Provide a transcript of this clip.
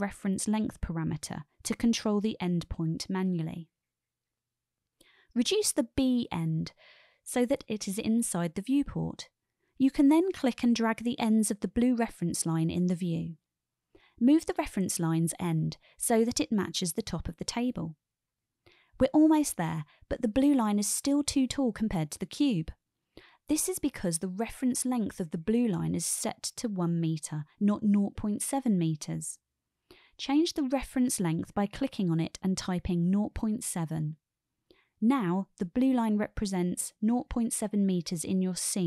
reference length parameter to control the endpoint manually. Reduce the B end so that it is inside the viewport. You can then click and drag the ends of the blue reference line in the view. Move the reference line's end so that it matches the top of the table. We're almost there, but the blue line is still too tall compared to the cube. This is because the reference length of the blue line is set to 1 metre, not 0.7 metres. Change the reference length by clicking on it and typing 0.7. Now, the blue line represents 0.7 metres in your scene.